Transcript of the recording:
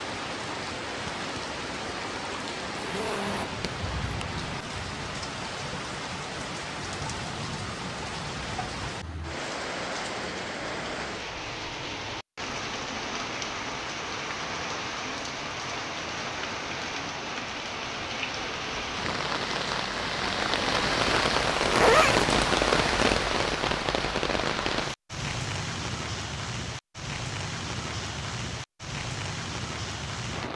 (no speech)